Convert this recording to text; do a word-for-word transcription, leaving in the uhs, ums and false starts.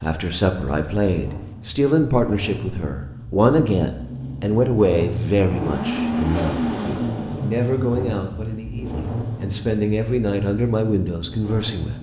After supper I played, still in partnership with her, won again, and went away very much in love, never going out but in the evening, and spending every night under my windows conversing with me.